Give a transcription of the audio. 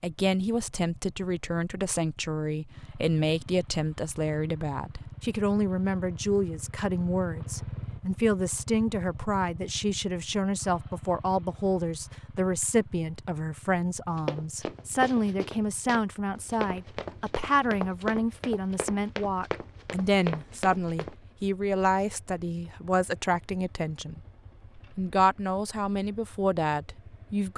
Again, he was tempted to return to the sanctuary and make the attempt as Larry the Bat. She could only remember Julia's cutting words and feel the sting to her pride that she should have shown herself before all beholders the recipient of her friend's alms. Suddenly there came a sound from outside, a pattering of running feet on the cement walk. And then, suddenly, he realized that he was attracting attention. And God knows how many before that. You've